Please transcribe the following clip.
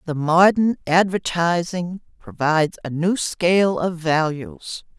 The modern advertising provides a new scale of values.